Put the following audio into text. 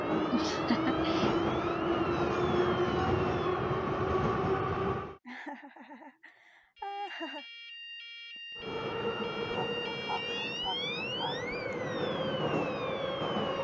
(no speech)